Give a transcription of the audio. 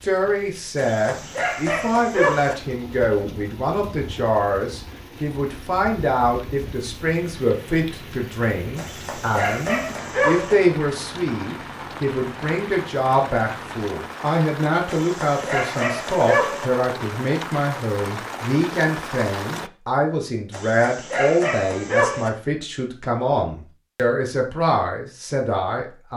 Jerry said if I would let him go with one of the jars, he would find out if the springs were fit to drink, and if they were sweet, he would bring the jar back full. I had now to look out for some spot where I could make my home neat and clean. I was in dread all day lest my fit should come on. "There is a prize," said I.